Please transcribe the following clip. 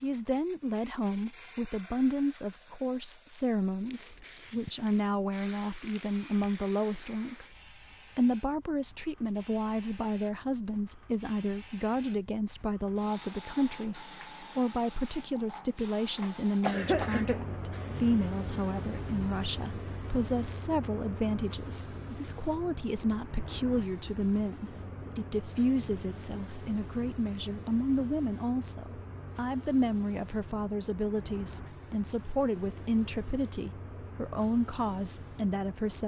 He is then led home with abundance of coarse ceremonies, which are now wearing off even among the lowest ranks, and the barbarous treatment of wives by their husbands is either guarded against by the laws of the country or by particular stipulations in the marriage contract. Females, however, in Russia, possess several advantages. This quality is not peculiar to the men. It diffuses itself in a great measure among the women also. I've the memory of her father's abilities, and supported with intrepidity her own cause and that of herself.